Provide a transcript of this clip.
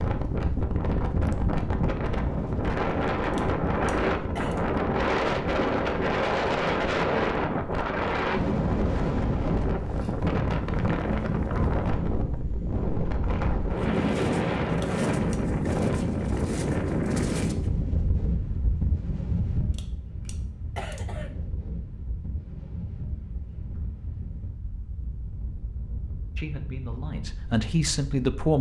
She had been the light, and he simply the poor